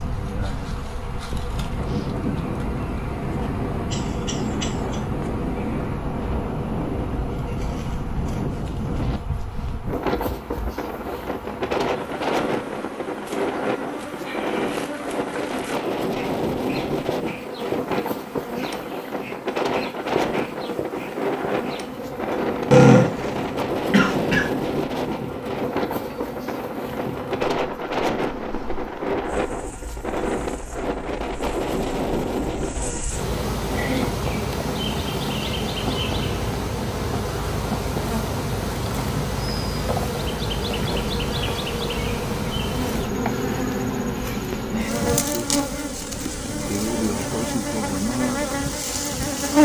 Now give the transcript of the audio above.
(no speech)